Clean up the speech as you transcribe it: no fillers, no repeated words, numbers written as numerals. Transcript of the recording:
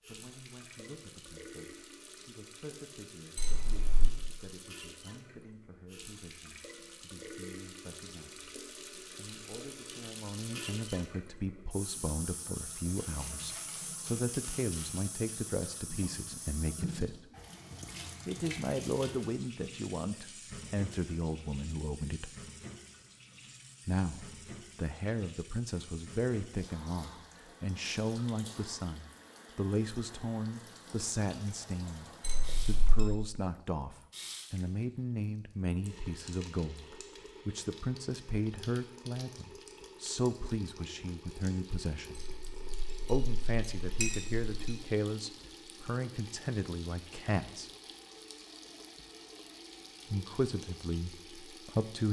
but when he went to look at the princess, she was such a figure that he assumed that it would be unfitting for her position to be seen in such a gown, and he ordered the ceremony and the banquet to be postponed for a few hours, so that the tailors might take the dress to pieces and make it fit. "It is my lord the wind that you want," answered the old woman who opened it. Now, the hair of the princess was very thick and long, and shone like the sun. The lace was torn, the satin stained, the pearls knocked off, and the maiden named many pieces of gold, which the princess paid her gladly, so pleased was she with her new possession. Odin fancied that he could hear the two tailors purring contentedly like cats. Inquisitively, up to